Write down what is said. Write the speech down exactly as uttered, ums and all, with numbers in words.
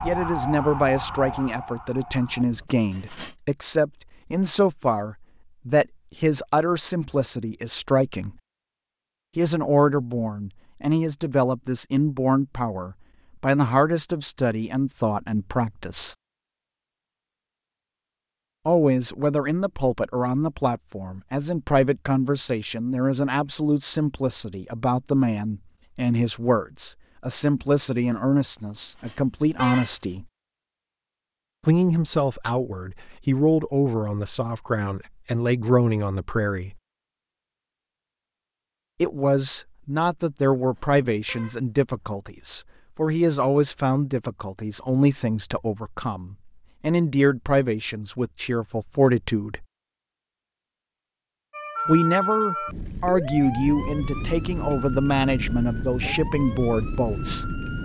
Yet it is never by a striking effort that attention is gained, except in so far that his utter simplicity is striking. He is an orator born, and he has developed this inborn power by the hardest of study and thought and practice. Always, whether in the pulpit or on the platform, as in private conversation, there is an absolute simplicity about the man and his words, a simplicity and earnestness, a complete honesty. Flinging himself outward, he rolled over on the soft ground and lay groaning on the prairie. It was not that there were privations and difficulties, for he has always found difficulties only things to overcome, and endured privations with cheerful fortitude. We never argued you into taking over the management of those shipping board boats.